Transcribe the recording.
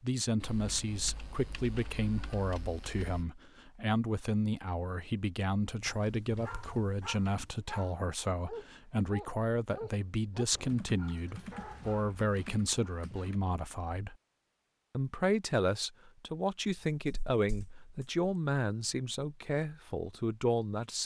These intimacies quickly became horrible to him, and within the hour he began to try to get up courage enough to tell her so, and require that they be discontinued, or very considerably modified. "And pray tell us to what you think it owing that your man seems so careful to adorn that